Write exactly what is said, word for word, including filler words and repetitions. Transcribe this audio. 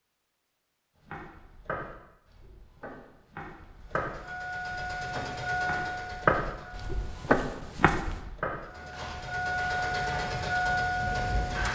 (no speech)